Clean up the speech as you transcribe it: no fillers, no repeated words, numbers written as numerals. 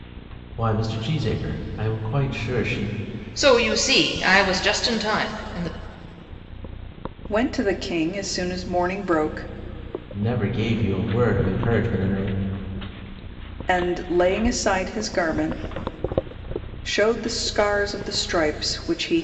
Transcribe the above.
Why, Mr. Cheesacre, I am quite sure she... So you see, I was just in time, and went to the king as soon as morning broke. Never gave you a word of encouragement in her. And laying aside his garment, showed the scars of the stripes which he